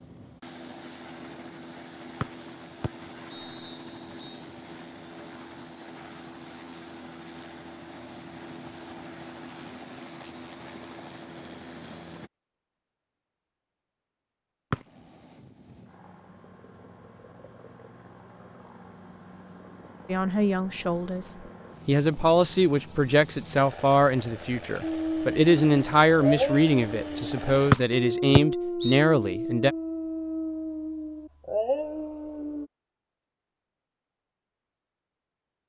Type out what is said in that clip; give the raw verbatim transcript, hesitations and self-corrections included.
On her young shoulders. He has a policy which projects itself far into the future, but it is an entire misreading of it to suppose that it is aimed narrowly and de-